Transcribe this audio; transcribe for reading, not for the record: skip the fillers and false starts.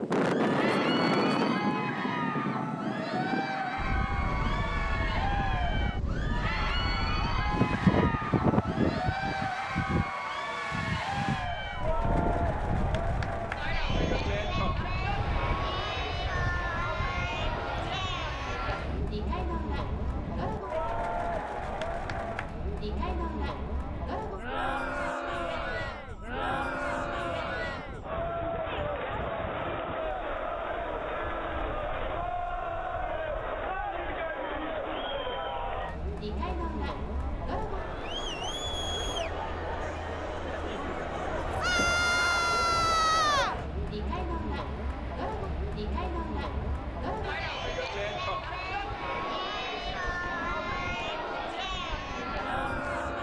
(no speech)